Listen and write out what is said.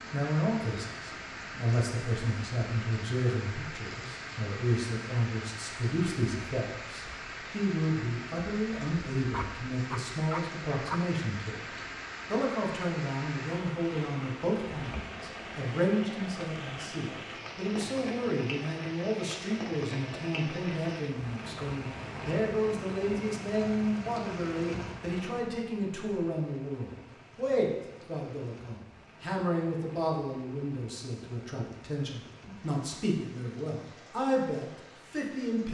Now in all cases, unless the person has happened to observe in pictures, or at least that artists produce these effects, he will be utterly unable to make the smallest approximation to it. Dólokhov turned around and again holding on with both hands, arranged himself in the seat. But he was so worried that having all the street boys in the town pulling after him and exclaiming, "There goes the laziest man in Waterbury," that he tried taking a tour around the world. "Wait," cried Dólokhov, hammering with the bottle on the windowsill to attract attention, not speaking very well. "I bet 50 in